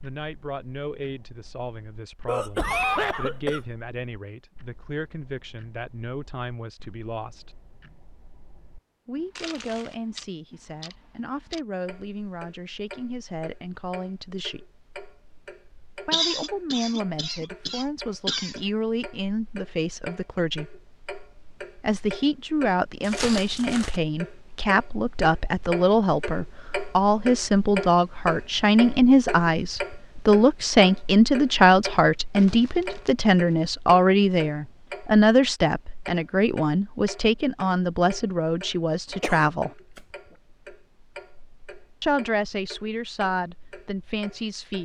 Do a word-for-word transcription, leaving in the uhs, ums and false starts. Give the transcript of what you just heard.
The night brought no aid to the solving of this problem, but it gave him, at any rate, the clear conviction that no time was to be lost. "We will go and see," he said, and off they rode, leaving Roger shaking his head and calling to the sheep. While the old man lamented, Florence was looking eagerly in the face of the clergy. As the heat drew out the inflammation and pain, Cap looked up at the little helper, all his simple dog heart shining in his eyes. The look sank into the child's heart and deepened the tenderness already there. Another step, and a great one, was taken on the blessed road she was to travel. "Shall dress a sweeter sod than fancy's feet,"